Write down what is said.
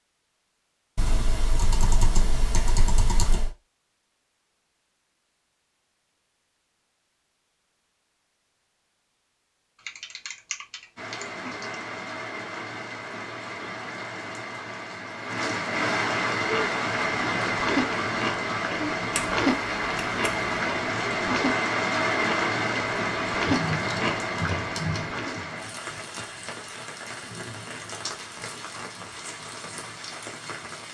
(no speech)